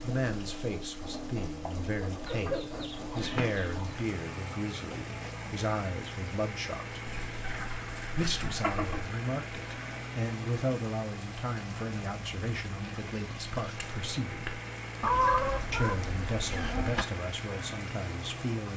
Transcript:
The man's face was thin and very pale, his hair and beard were grizzly, his eyes were bloodshot. Mistress Aylward remarked it, and without allowing time for any observation on the good lady's part, proceeded. "Chill and desolate the best of us will sometimes feel